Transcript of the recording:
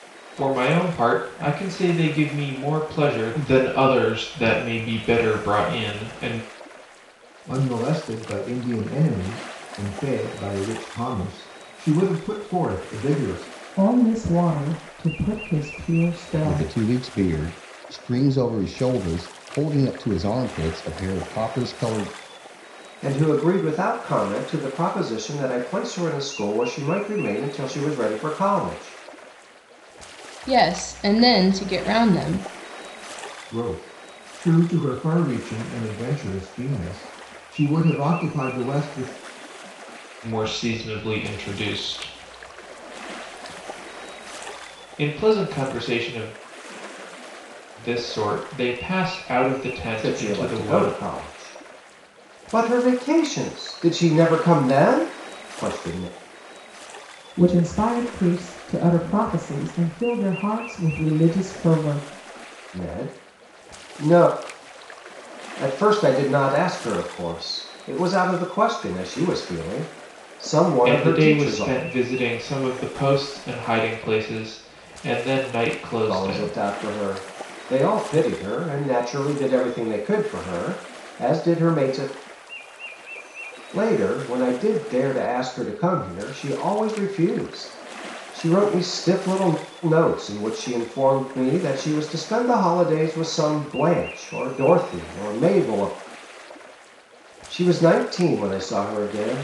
For my own part, I can say they give me more pleasure than others that may be better brought in and unmolested by Indian enemies and fed by a rich promise, she would have put forth a vigorous on this water to put his pure spell. With a 2 weeks beard, strings over his shoulders, holding up to his armpits a pair of copperas-colored, and who agreed without comment to the proposition that I place her in a school where she might remain until she was ready for college. Yes, and then to get round them. Growth. True to her far-reaching and adventurous genius, she would have occupied the West with more seasonably introduced. In pleasant conversation of this sort, they passed out of the tent into the wood. But her vacations, did she never come then? Questioned Nick. Which inspired priests to utter prophecies and fill their hearts with religious fervor. Ned? No. At first I did not ask her, of course. It was out of the question, as she was feeling. And the day was spent visiting some of the posts and hiding places, and then night closed in. Always looked after her. They all pitied her, and naturally did everything they could for her, as did her mates at... Later, when I did dare to ask her to come here, she always refused. She wrote me stiff little notes in which she informed me that she was to spend the holidays with some Blanche, or Dorothy, or Mabel. She was 19 when I saw her again.